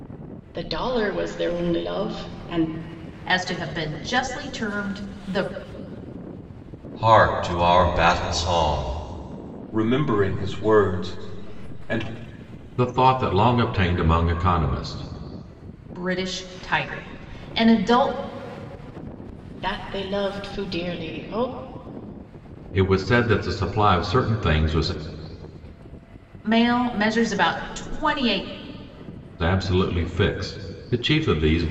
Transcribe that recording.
The dollar was their only love, and as to have been justly termed the... Hark to our battle song, remembering his words, and the thought that long obtained among economists. British tiger, an adult... That they loved full dearly, oh. It was said that the supply of certain things was... Male measures about 28... Absolutely fixed. The chief of these